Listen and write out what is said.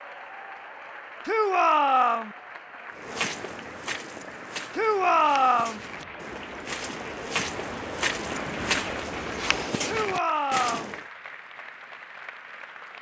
(no speech)